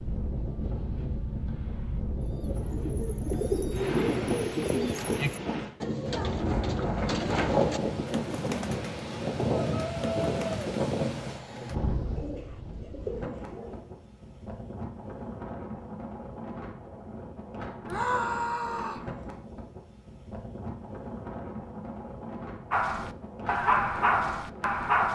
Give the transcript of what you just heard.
(no speech)